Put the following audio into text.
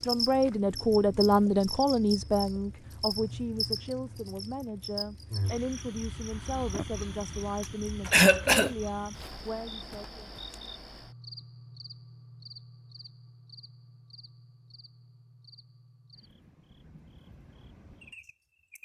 John Braden had called at the London and Colonies Bank, of which he, Mr. Chilston, was manager, and introducing himself as having just arrived in England from Australia, where he said...